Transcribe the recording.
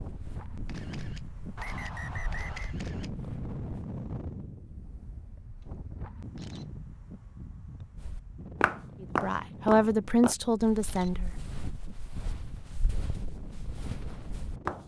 Bride. However, the prince told him to send her.